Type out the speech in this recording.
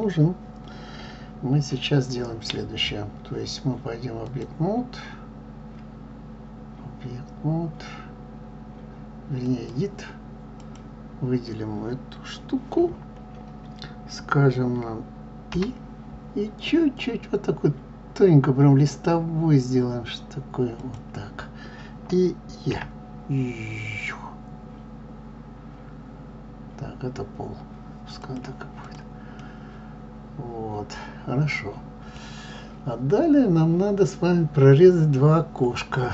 нужен. Мы сейчас сделаем следующее. То есть мы пойдем в Object Mode. Вернее, Edit. Выделим эту штуку. Скажем нам и чуть-чуть вот такой тоненько прям листовой сделаем, что такое вот так. И так, это пол. Пускай так и будет. Вот, хорошо. А далее нам надо с вами прорезать два окошка.